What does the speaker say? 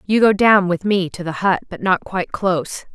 You go down with me to the hut, but not quite close.